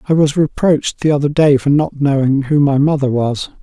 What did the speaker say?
I was reproached the other day for not knowing who my mother was.